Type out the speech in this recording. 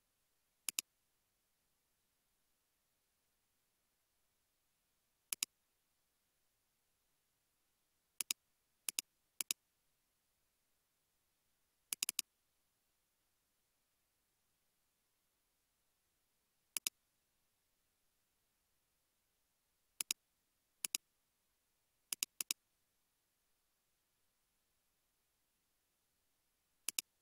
(no speech)